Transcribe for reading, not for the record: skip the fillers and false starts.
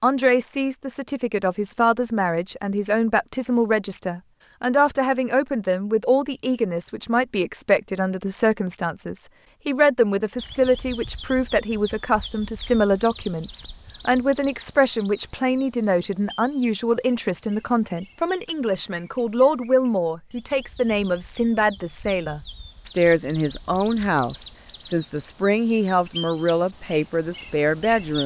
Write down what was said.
André seized the certificate of his father's marriage and his own baptismal register, and after having opened them with all the eagerness which might be expected under the circumstances, he read them with a facility which proved that he was accustomed to similar documents, and with an expression which plainly denoted an unusual interest in the content. From an Englishman called Lord Wilmore, who takes the name of Sinbad the Sailor. Stairs in his own house since the spring he helped Marilla paper the spare bedroom.